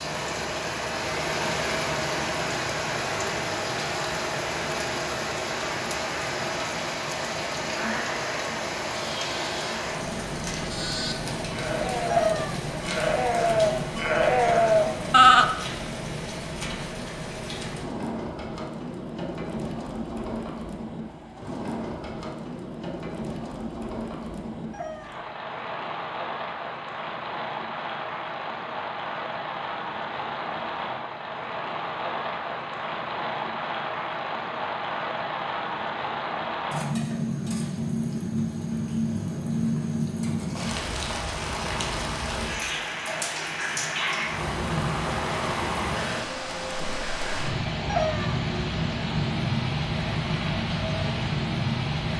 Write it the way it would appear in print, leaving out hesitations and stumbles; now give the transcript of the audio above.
(no speech)